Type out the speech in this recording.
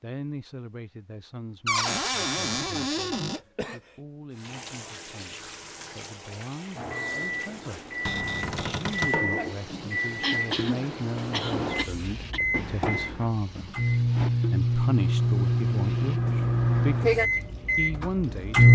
Then they celebrated their son's marriage with all imaginative pomp. But the bride was so clever. She wouldn't rest until she had made known her husband to his father and punished the wicked White Witch, because he one day